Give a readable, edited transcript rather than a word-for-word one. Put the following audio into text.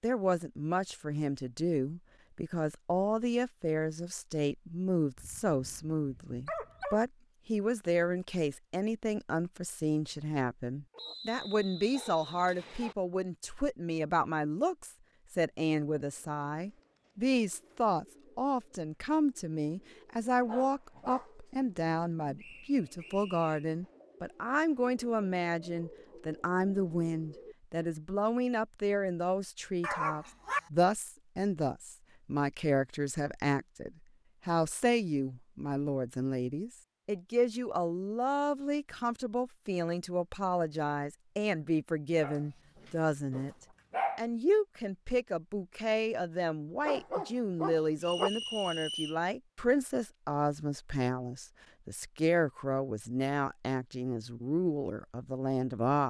there wasn't much for him to do because all the affairs of state moved so smoothly. But he was there in case anything unforeseen should happen. "That wouldn't be so hard if people wouldn't twit me about my looks," said Anne with a sigh. "These thoughts often come to me as I walk up and down my beautiful garden. But I'm going to imagine that I'm the wind that is blowing up there in those treetops. Thus and thus my characters have acted. How say you, my lords and ladies? It gives you a lovely, comfortable feeling to apologize and be forgiven, doesn't it? And you can pick a bouquet of them white June lilies over in the corner if you like." Princess Ozma's palace. The Scarecrow was now acting as ruler of the land of Oz.